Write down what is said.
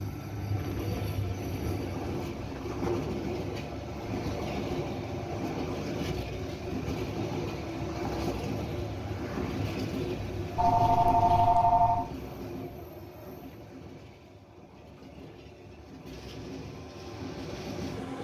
(no speech)